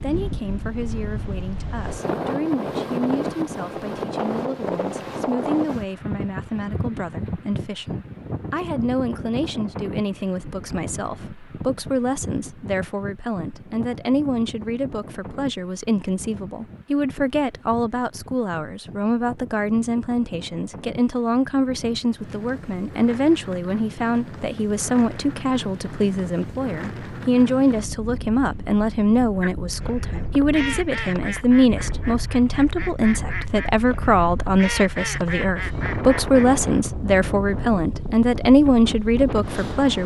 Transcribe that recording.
Then he came for his year of waiting to us, during which he amused himself by teaching the little ones, smoothing the way for my mathematical brother, and fishing. I had no inclination to do anything with books myself. Books were lessons, therefore repellent, and that anyone should read a book for pleasure was inconceivable. He would forget all about school hours, roam about the gardens and plantations, get into long conversations with the workmen, and eventually, when he found that he was somewhat too casual to please his employer, he enjoined us to look him up and let him know when it was school time. He would exhibit him as the meanest, most contemptible insect that ever crawled on the surface of the earth. Books were lessons, therefore repellent, and that anyone should read a book for pleasure